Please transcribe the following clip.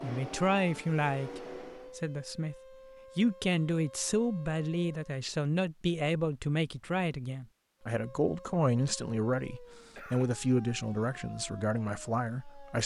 "You may try if you like," said the smith. "You can do it so badly that I shall not be able to make it right again." I had a gold coin instantly ready, and with a few additional directions regarding my flyer, I